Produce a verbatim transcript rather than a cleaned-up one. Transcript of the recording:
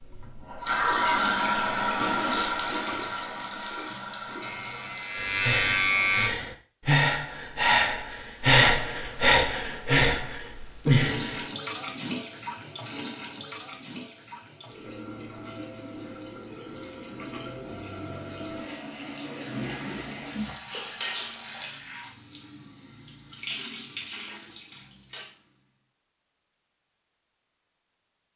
(no speech)